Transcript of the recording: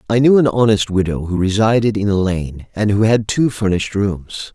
I knew an honest widow who resided in a lane and who had 2 furnished rooms.